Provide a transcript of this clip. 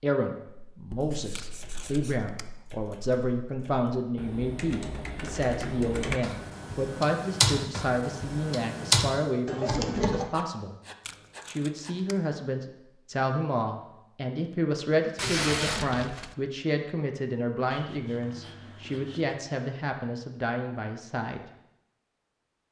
Aaron, Moses, Abraham, or whatever your confounded name may be, he said to the old man, who had quietly stood beside the sleeping yak as far away from the soldiers as possible. She would see her husband, tell him all, and if he was ready to forgive the crime which she had committed in her blind ignorance, she would yet have the happiness of dying by his side.